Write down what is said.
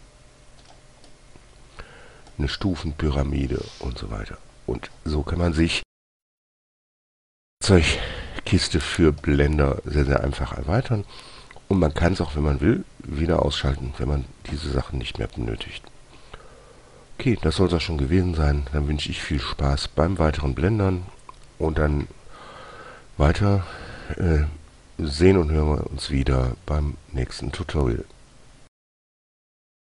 eine Stufenpyramide und so weiter. Und so kann man sich Kiste für Blender sehr, sehr einfach erweitern. Und man kann es auch, wenn man will, wieder ausschalten, wenn man diese Sachen nicht mehr benötigt. Okay, das soll es auch schon gewesen sein. Dann wünsche ich viel Spaß beim weiteren Blendern. Und dann weiter sehen und hören wir uns wieder beim nächsten Tutorial.